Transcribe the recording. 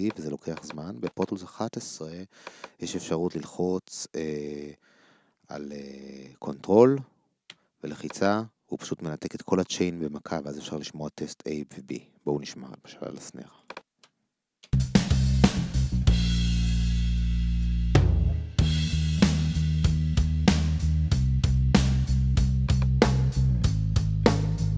וזה לוקח זמן. בפרוטולס 11 יש אפשרות ללחוץ על קונטרול ולחיצה, הוא פשוט מנתק את כל הצ'יין במכה, ואז אפשר לשמוע טסט A ו-B. בואו נשמע למשל על הסנר.